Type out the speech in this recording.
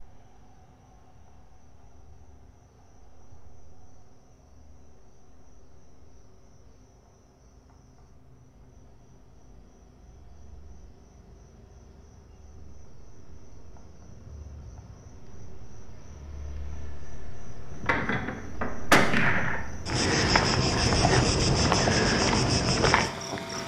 (no speech)